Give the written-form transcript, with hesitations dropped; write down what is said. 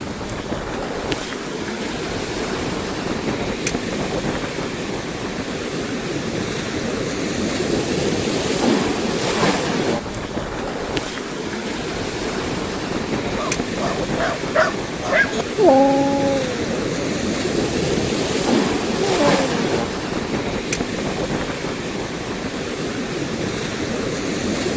(no speech)